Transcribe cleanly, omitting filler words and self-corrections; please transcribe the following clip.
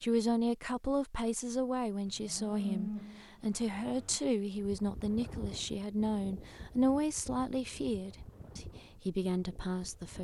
She was only a couple of paces away when she saw him, and to her too he was not the Nicholas she had known and always slightly feared. He began to pass the